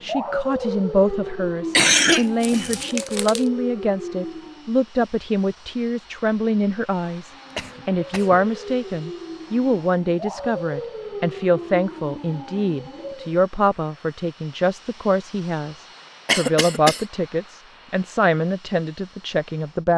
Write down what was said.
She caught it in both of hers, and laying her cheek lovingly against it, looked up at him with tears trembling in her eyes. And if you are mistaken, you will one day discover it, and feel thankful indeed to your papa for taking just the course he has. Travilla bought the tickets, and Simon attended to the checking of the bag.